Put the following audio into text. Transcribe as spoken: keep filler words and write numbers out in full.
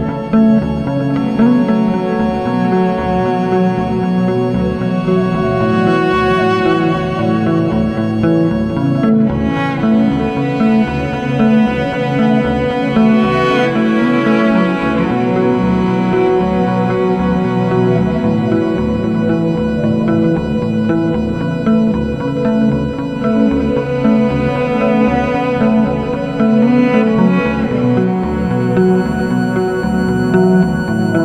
(no speech)